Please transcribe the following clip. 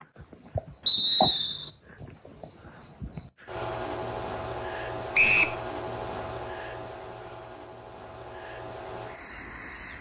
(no speech)